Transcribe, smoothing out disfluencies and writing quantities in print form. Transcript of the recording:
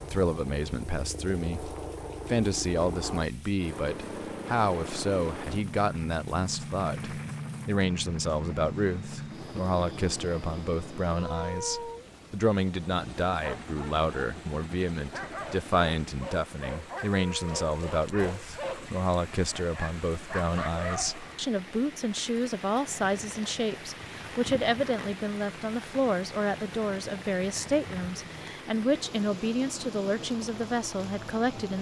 thrill of amazement passed through me. Fantasy all this might be, but how, if so, had he gotten that last thought? They ranged themselves about Ruth. Norhala kissed her upon both brown eyes. The drumming did not die, it grew louder, more vehement, defiant and deafening. They ranged themselves about Ruth. Norhala kissed her upon both brown eyes. Of boots and shoes of all sizes and shapes, which had evidently been left on the floors or at the doors of various staterooms, and which, in obedience to the lurchings of the vessel, had collected in